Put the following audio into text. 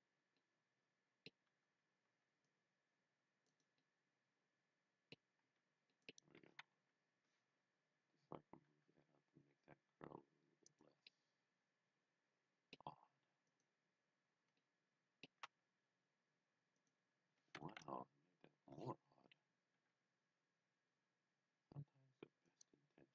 There we go. Just so I can move that up and make that curl a little bit less odd. Wow, I made that more odd. Sometimes the best intentions